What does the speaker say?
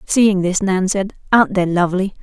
Seeing this, Nan said, "Aren't they lovely?"